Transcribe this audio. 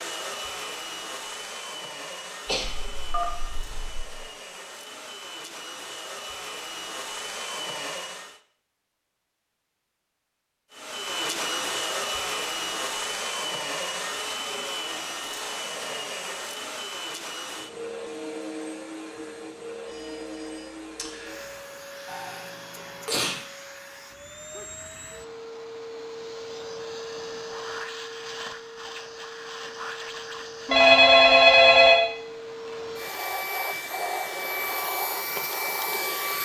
(no speech)